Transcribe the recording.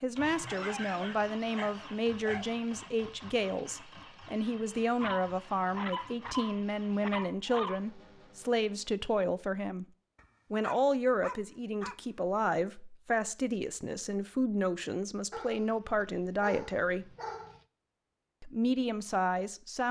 His master was known by the name of Major James H. Gales, and he was the owner of a farm with 18 men, women, and children, slaves to toil for him. When all Europe is eating to keep alive, fastidiousness and food notions must play no part in the dietary. Medium size, sound